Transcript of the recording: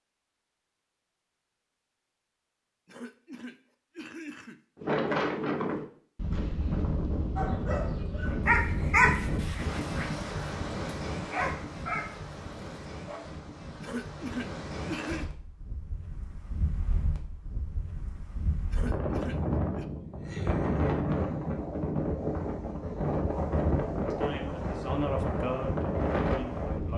Sono